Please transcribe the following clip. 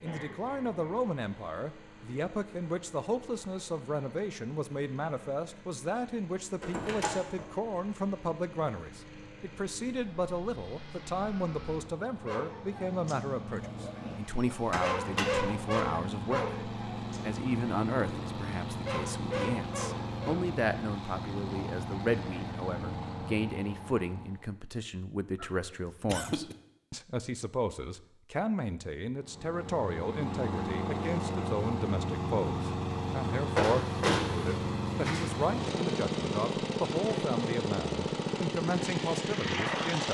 In the decline of the Roman Empire, the epoch in which the hopelessness of renovation was made manifest was that in which the people accepted corn from the public granaries. It preceded but a little the time when the post of emperor became a matter of purchase. In 24 hours they did 24 hours of work, as even on Earth is perhaps the case with the ants. Only that known popularly as the red weed, however, gained any footing in competition with the terrestrial forms. As he supposes, can maintain its territorial integrity against its own domestic foes, and therefore concluded that he was right in the judgment of the whole family of man in commencing hostilities against